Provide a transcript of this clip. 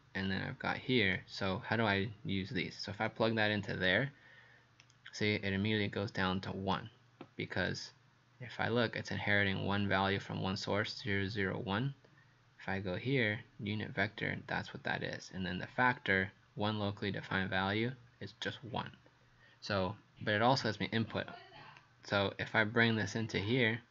and then I've got here. So how do I use these? So if I plug that into there, see, it immediately goes down to 1, because if I look, it's inheriting one value from one source, 0, 0, 1. If I go here, unit vector, that's what that is. And then the factor, one locally defined value, is just 1. So, but it also has me input. So if I bring this into here,